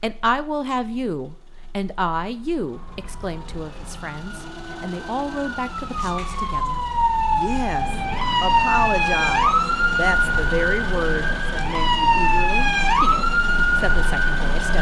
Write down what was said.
"And I will have you, and I you," exclaimed two of his friends, and they all rode back to the palace together. "Yes, apologize. That's the very word," said Matthew eagerly. "Said the second voice,